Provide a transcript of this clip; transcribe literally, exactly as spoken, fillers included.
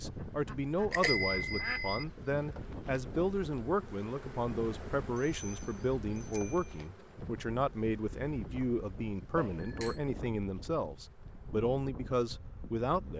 are to be no otherwise looked upon than as builders and workmen look upon those preparations for building or working, which are not made with any view of being permanent or anything in themselves, but only because without them